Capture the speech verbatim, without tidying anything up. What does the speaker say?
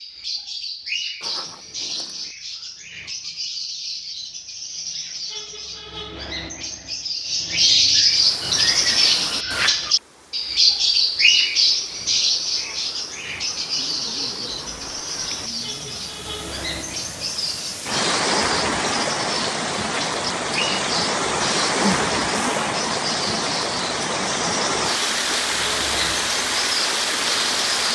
(no speech)